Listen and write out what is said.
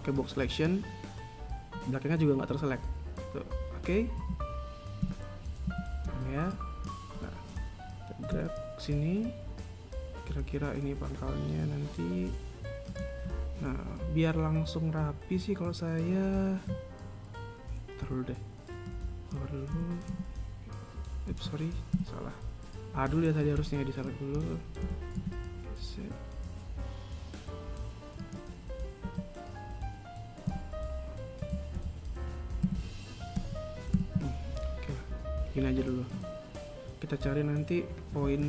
Oke, box selection, belakangnya juga nggak terselect. Oke. Ya. Nah, kita grab sini. Kira-kira ini pangkalnya nanti. Nah, biar langsung rapi sih kalau saya taruh deh. Sorry, salah. Dulu ya tadi harusnya diselect dulu. Gini aja dulu. Kita cari nanti poin